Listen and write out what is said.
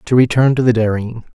to return to the dairying.